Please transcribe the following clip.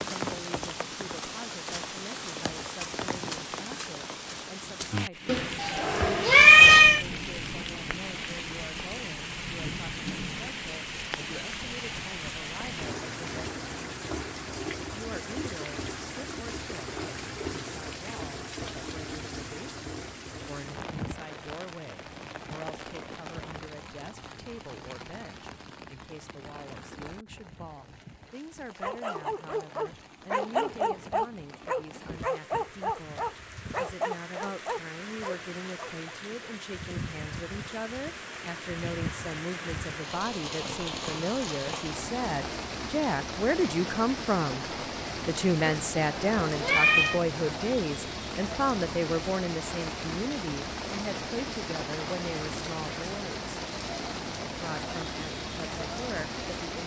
Some believe that the key deposits are connected by a subterranean passage and supply to this space. In case anyone knows where you are going, your approximate schedule, and the estimated time of arrival at your destination. If you are indoors, sit or stretch inside walls, separated in the basement, or an inside doorway, or else take cover under a desk, table, or bench in case the wall or ceiling should fall. Things are better now, however, and a new day is dawning for these unhappy people. Is it not about time we were getting acquainted and shaking hands with each other? After noting some movements of the body that seemed familiar, he said, "Jack, where did you come from?" The two men sat down and talked of boyhood days, and found that they were born in the same community and had played together when they were small boys. Brought from agricultural work, but the